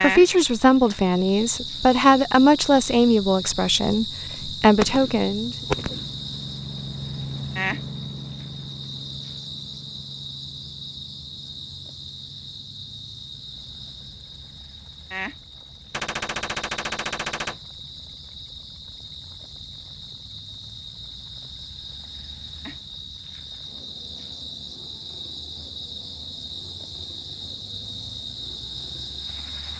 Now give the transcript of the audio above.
Her features resembled Fanny's, but had a much less amiable expression, and betokened